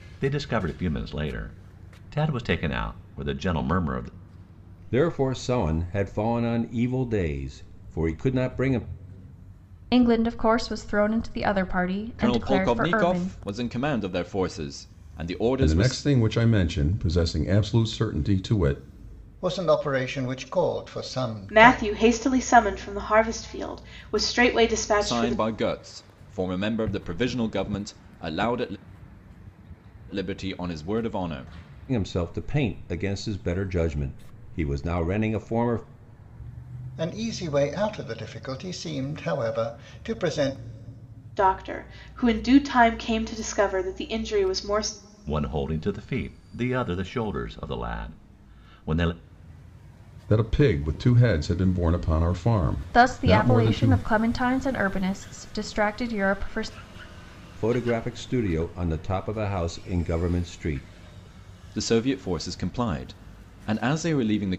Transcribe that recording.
They discovered a few minutes later. Tad was taken out, with a gentle murmur. Therefore Selwyn had fallen on evil days, for he could not bring him. England, of course, was thrown into the other party and declared for Irving. Colonel Polkovnikov was in command of their forces, and the orders. And the next thing which I mentioned, possessing absolute certainty, to wit, was an operation which called for some. Matthew, hastily summoned from the harvest field, was straightway dispatched. Signed by Gertz, former member of the provisional government, allowed at liberty on his word of honor. Himself to paint against his better judgment. He was now renting a former. An easy way out of the difficulty seemed, however, to present. Doctor, who in due time came to discover that the injury was more. One holding to the feet, the other the shoulders of the lad. When they. That a pig with 2 heads had been born upon our farm. Thus the appellation of Clementines and Urbanists distracted Europe for. Photographic studio on the top of a house in Government Street. The Soviet forces complied, and as they were leaving the